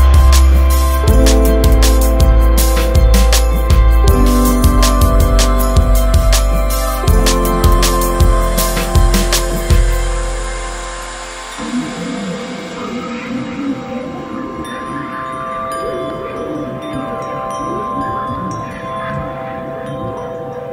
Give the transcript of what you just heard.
(no speech)